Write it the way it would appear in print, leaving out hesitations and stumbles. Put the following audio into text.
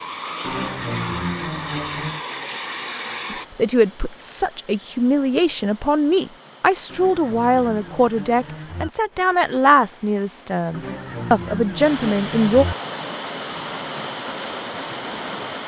that you had put such a humiliation upon me. I strolled a while on the quarter-deck, and sat down at last near the stern, of a gentleman in York.